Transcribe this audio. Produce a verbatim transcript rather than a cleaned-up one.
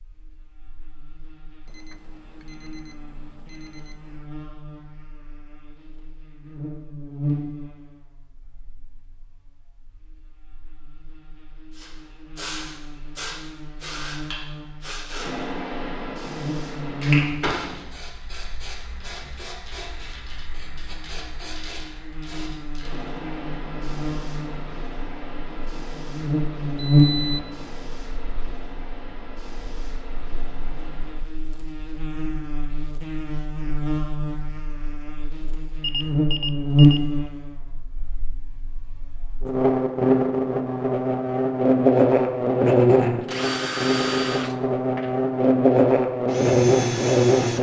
(no speech)